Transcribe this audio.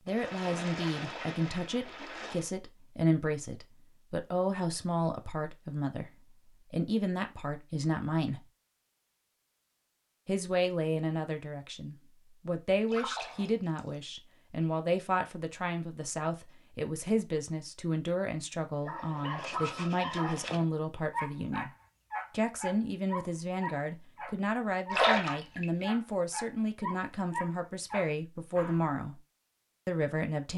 There it lies indeed. I can touch it, kiss it, and embrace it. But oh, how small a part of Mother. And even that part is not mine. His way lay in another direction. What they wished, he did not wish, and while they fought for the triumph of the South, it was his business to endure and struggle on that he might do his own little part for the Union. Jackson, even with his vanguard, could not arrive before night, and the main force certainly could not come from Harper's Ferry before the morrow. The river and obtain